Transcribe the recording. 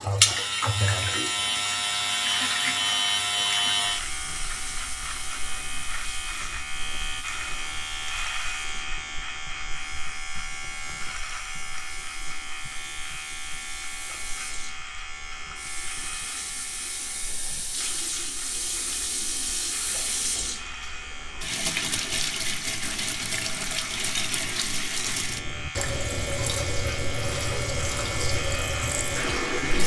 hati-hati.